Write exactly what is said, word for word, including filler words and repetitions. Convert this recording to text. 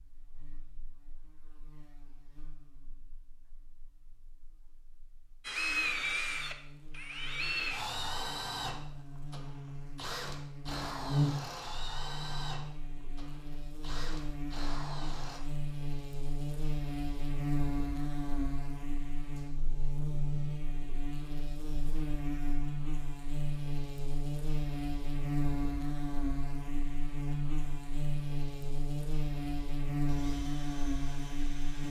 (no speech)